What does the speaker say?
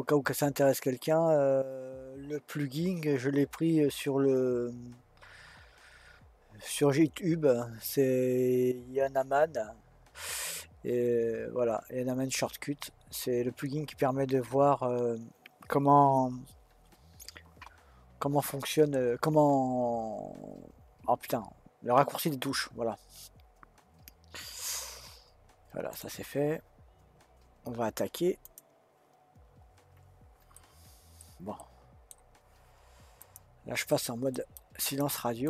Au cas où que ça intéresse quelqu'un, le plugin, je l'ai pris sur YouTube, c'est Yanaman. Et voilà, Yanaman Shortcut, c'est le plugin qui permet de voir comment fonctionne, oh putain, le raccourci des touches, voilà. Voilà, ça c'est fait. On va attaquer. Bon. Là je passe en mode silence radio.